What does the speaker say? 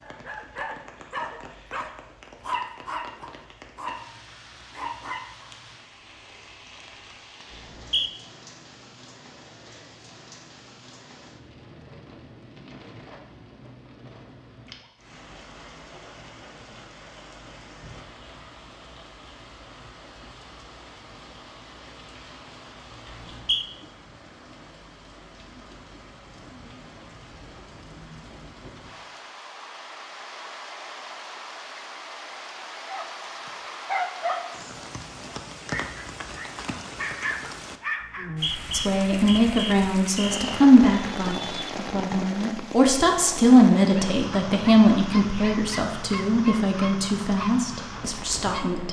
Way and make a round so as to come back about a minute. Or stop still and meditate, like the Hamlet you compare yourself to if I go too fast. It's for stopping the